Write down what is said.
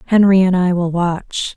Henry and I will watch.